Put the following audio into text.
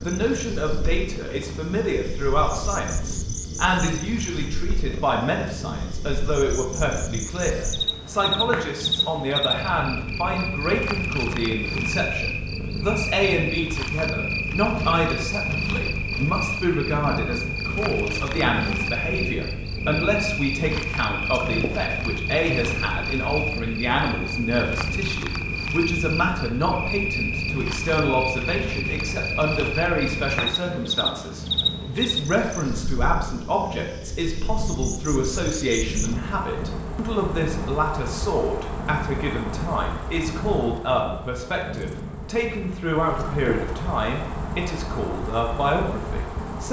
The notion of data is familiar throughout science, and is usually treated by men of science as though it were perfectly clear. Psychologists, on the other hand, find great difficulty in conception. Thus A and B together, not either separately, must be regarded as the cause of the animal's behaviour, unless we take account of the effect which A has had in altering the animal's nervous tissue, which is a matter not patent to external observation except under very special circumstances. This reference to absent objects is possible through association and habit. The handle of this latter sort, at a given time, is called a perspective. Taken throughout a period of time, it is called a biography.